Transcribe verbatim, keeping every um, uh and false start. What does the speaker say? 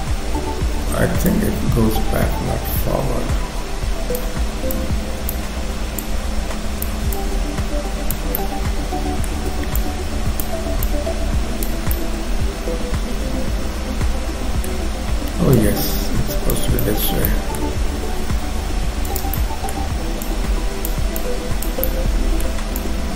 I think it goes back, not forward. Oh yes, it's supposed to be this way.